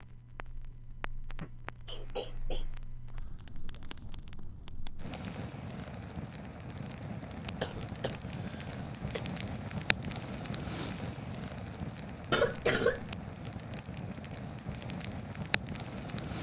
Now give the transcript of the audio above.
(no speech)